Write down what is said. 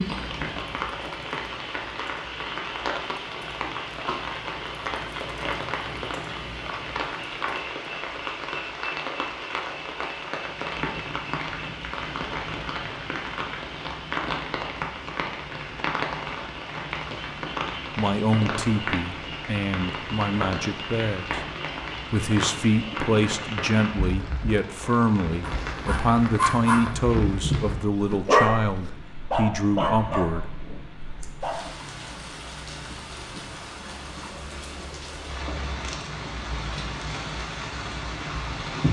My own teepee and my magic bag, with his feet placed gently yet firmly upon the tiny toes of the little child, he drew upward.